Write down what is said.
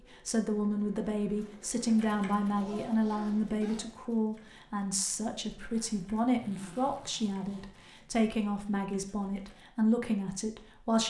said the woman with the baby, sitting down by Maggie and allowing the baby to crawl. And such a pretty bonnet and frock, she added, taking off Maggie's bonnet and looking at it while she